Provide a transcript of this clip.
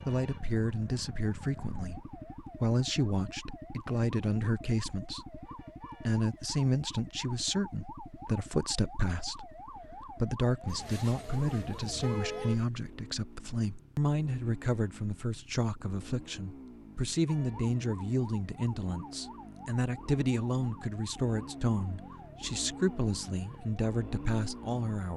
The light appeared and disappeared frequently, while as she watched, it glided under her casements, and at the same instant she was certain that a footstep passed, but the darkness did not permit her to distinguish any object except the flame. Her mind had recovered from the first shock of affliction, perceiving the danger of yielding to indolence, and that activity alone could restore its tone. She scrupulously endeavored to pass all her hours